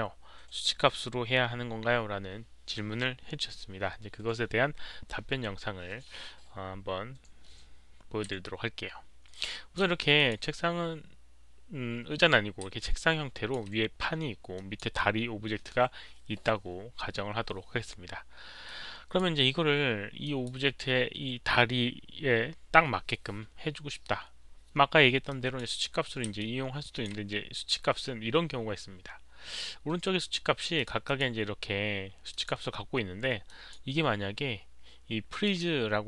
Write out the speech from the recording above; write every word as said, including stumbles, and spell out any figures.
수치값으로 해야 하는 건가요? 라는 질문을 해주셨습니다. 이제 그것에 대한 답변 영상을 어, 한번 보여드리도록 할게요. 우선 이렇게 책상은 음, 의자는 아니고 이렇게 책상 형태로 위에 판이 있고 밑에 다리 오브젝트가 있다고 가정을 하도록 하겠습니다. 그러면 이제 이거를 이 오브젝트의 이 다리에 딱 맞게끔 해주고 싶다. 아까 얘기했던 대로 이제 수치값으로 이제 이용할 수도 있는데, 이제 수치값은 이런 경우가 있습니다. 오른쪽의 수치값이 각각의 이제 이렇게 수치값을 갖고 있는데, 이게 만약에 이 프리즈라고